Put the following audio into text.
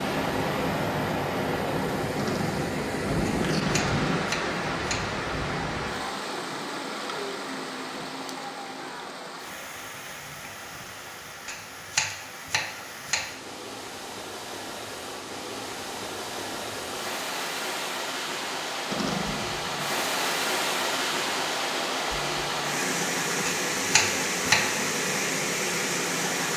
(no speech)